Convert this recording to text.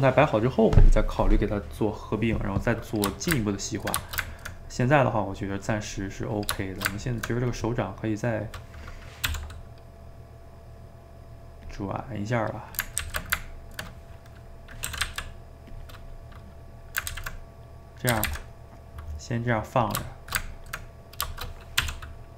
它摆好之后，我再考虑给它做合并，然后再做进一步的细化。现在的话，我觉得暂时是 OK 的。我们现在觉得这个手掌可以再转一下吧。 这样，先这样放着，